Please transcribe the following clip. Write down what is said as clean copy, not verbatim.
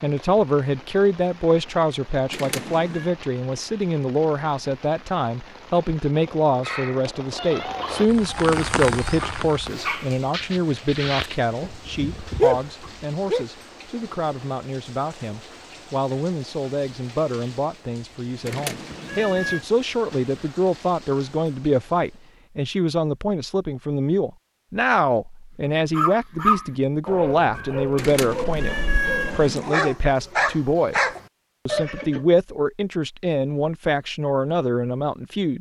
and Tulliver had carried that boy's trouser patch like a flag to victory and was sitting in the lower house at that time, helping to make laws for the rest of the state. Soon the square was filled with hitched horses, and an auctioneer was bidding off cattle, sheep, hogs, and horses to the crowd of mountaineers about him, while the women sold eggs and butter and bought things for use at home. Hale answered so shortly that the girl thought there was going to be a fight, and she was on the point of slipping from the mule. "Now!" And as he whacked the beast again, the girl laughed, and they were better acquainted. Presently they passed 2 boys. Sympathy with or interest in one faction or another in a mountain feud.